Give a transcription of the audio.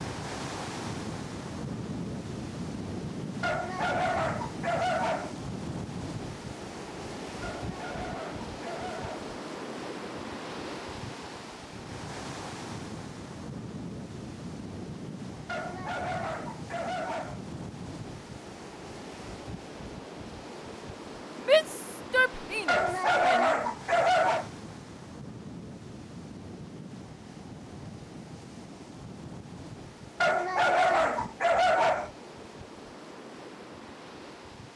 (no speech)